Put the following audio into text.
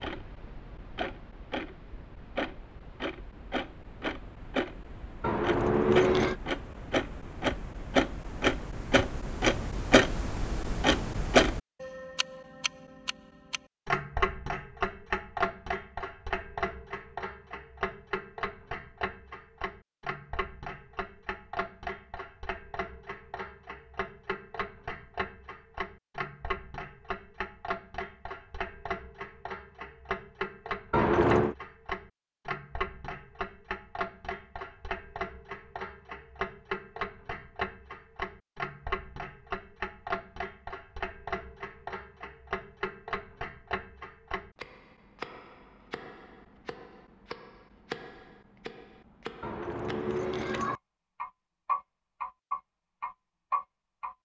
(no speech)